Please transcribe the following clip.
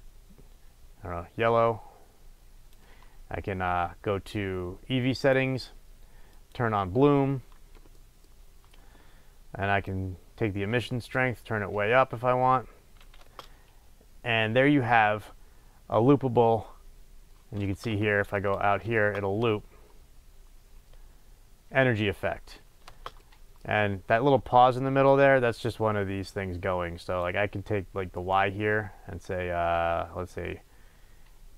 I don't know, yellow. I can go to EV settings, turn on bloom, and I can take the emission strength, turn it way up if I want. And there you have a loopable, and you can see here, if I go out here, it'll loop, energy effect. And that little pause in the middle there, that's just one of these things going. So like I can take like the Y here and say, let's say